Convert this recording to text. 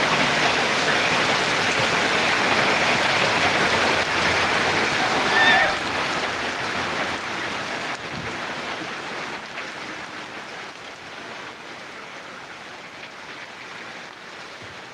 (no speech)